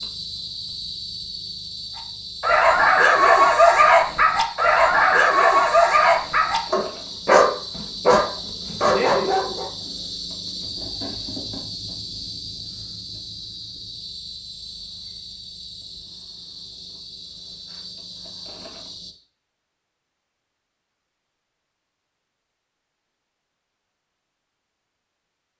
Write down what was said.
(no speech)